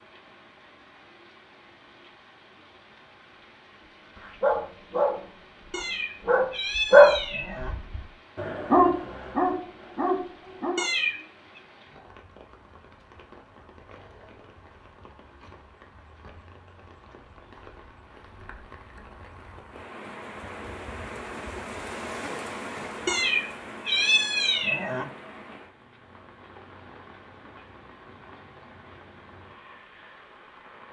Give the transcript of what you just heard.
(no speech)